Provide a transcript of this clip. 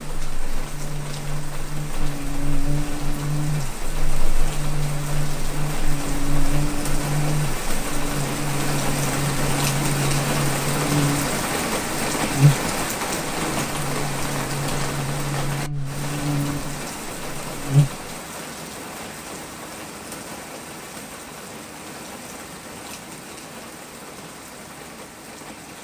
(no speech)